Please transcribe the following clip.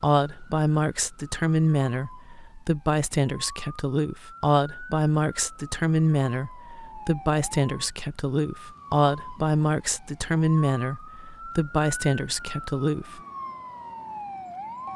Awed by Mark's determined manner, the bystanders kept aloof. Awed by Mark's determined manner, the bystanders kept aloof. Awed by Mark's determined manner, the bystanders kept aloof.